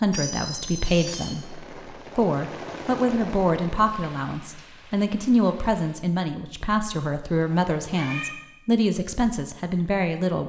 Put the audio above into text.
$100 that was to be paid them. 4. What with her board and pocket allowance, and the continual presents in money which passed to her through her mother's hands, Lydia's expenses had been very little